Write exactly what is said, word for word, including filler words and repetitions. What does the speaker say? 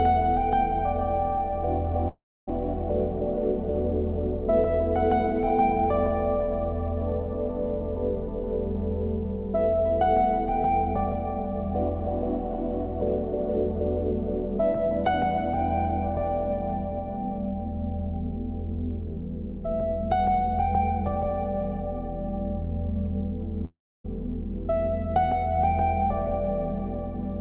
(no speech)